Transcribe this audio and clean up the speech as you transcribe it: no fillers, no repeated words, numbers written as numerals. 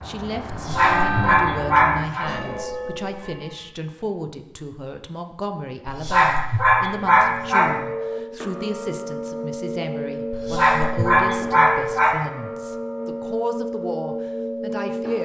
She left some fine needlework in my hands, which I finished and forwarded to her at Montgomery, Alabama, in the month of June, through the assistance of Mrs. Emery, one of her oldest and best friends. The cause of the war, and I fear